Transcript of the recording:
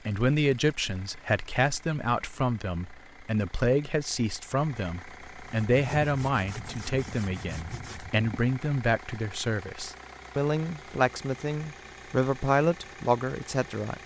And when the Egyptians had cast them out from them, and the plague had ceased from them, and they had a mind to take them again, and bring them back to their service. Quilling, blacksmithing, river pilot, logger, etc.,